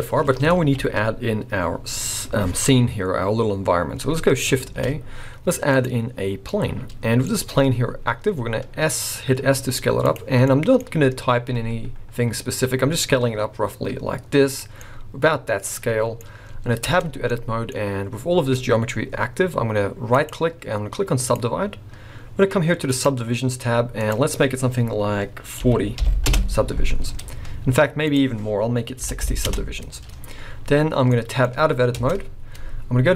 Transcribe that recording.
far, but now we need to add in our scene here, our little environment. So let's go Shift A. Let's add in a plane. And with this plane here active, we're going to hit S to scale it up. And I'm not going to type in anything specific. I'm just scaling it up roughly like this, about that scale. I'm going to tab into edit mode, and with all of this geometry active, I'm going to right click and I'm going to click on subdivide. I'm going to come here to the subdivisions tab, and let's make it something like 40 subdivisions. In fact, maybe even more. I'll make it 60 subdivisions. Then I'm going to tab out of edit mode. I'm going to go